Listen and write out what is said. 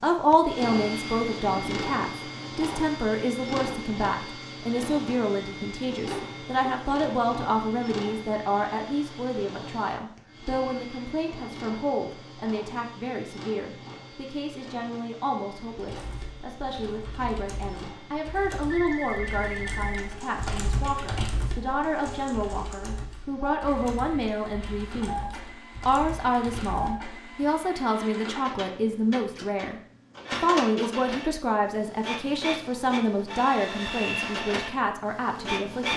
Of all the ailments, both of dogs and cats, distemper is the worst to combat, and is so virulent and contagious that I have thought it well to offer remedies that are at least worthy of a trial, though when the complaint has firm hold and the attack very severe, the case is generally almost hopeless, especially with high-bred animals. I have heard a little more regarding a Siamese cat from Miss Walker, the daughter of General Walker, who brought over 1 male and 3 females. Ours are the small. He also tells me the chocolate is the most rare. Following is what he prescribes as efficacious for some of the most dire complaints with which cats are apt to be afflicted.